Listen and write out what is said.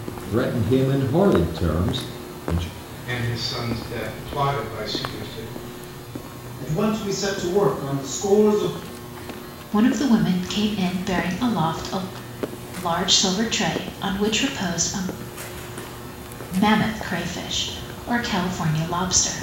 threatened him in horrid terms, and his son's death plotted by secrecy. At once we set to work on the scores of... One of the women came in bearing aloft a large silver tray on which reposed a mammoth crayfish, or California lobster.